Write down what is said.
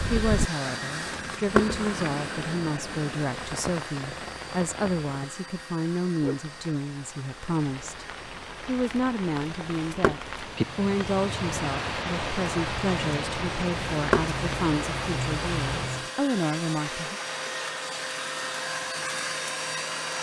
He was, however, driven to resolve that he must go direct to Sophie, as otherwise he could find no means of doing as he had promised. He was not a man to be in debt, or indulge himself with present pleasures to be paid for out of the funds of future years, Eleanor remarked to him.